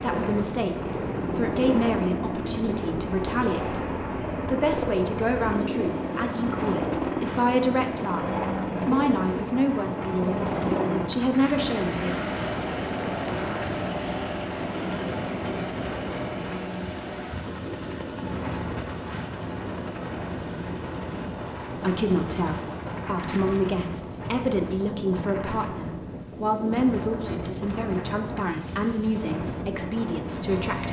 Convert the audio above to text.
That was a mistake, for it gave Mary an opportunity to retaliate. The best way to go around the truth, as you call it, is by a direct lie. My lie was no worse than yours. She had never shown so. I could not tell. Out among the guests, evidently looking for a partner, while the men resorted to some very transparent and amusing expedients to attract